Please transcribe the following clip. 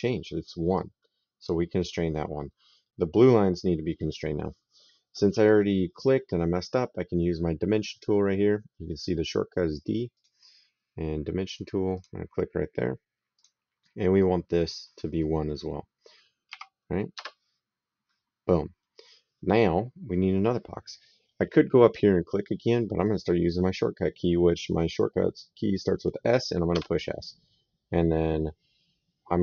change. It's 1. So we constrain that one. The blue lines need to be constrained now. Since I already clicked and I messed up, I can use my dimension tool right here. You can see the shortcut is D. And dimension tool, I'm going to click right there. And we want this to be 1 as well. Right? Boom. Now we need another box. I could go up here and click again, but I'm going to start using my shortcut key, which my shortcut key starts with S, and I'm going to push S. And then